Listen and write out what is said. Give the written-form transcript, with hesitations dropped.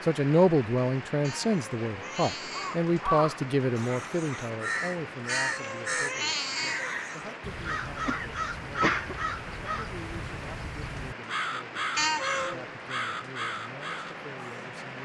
Such a noble dwelling transcends the word hut, and we pause to give it a more fitting title only from loss of the appropriate. The hut could be a hut.